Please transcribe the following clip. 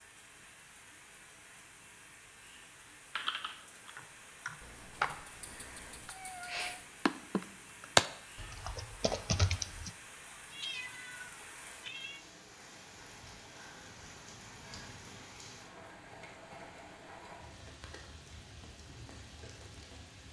(no speech)